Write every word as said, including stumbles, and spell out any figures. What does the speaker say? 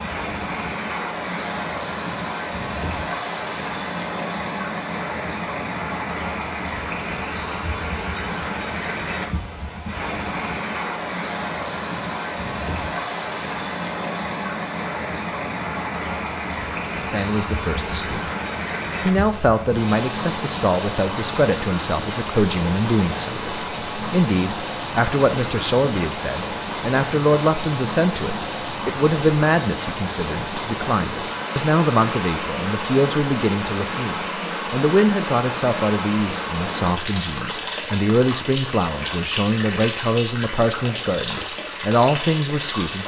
and was the first to speak. He now felt that he might accept the stall without discredit to himself as a clergyman in doing so. Indeed, after what Mister Sowerby had said, and after Lord Lufton's assent to it, it would have been madness, he considered, to decline it. It was now the month of April, and the fields were beginning to look new, and the wind had got itself out of the east and was soft and genial, and the early spring flowers were showing their bright colours in the parsonage garden, and all things were sweet and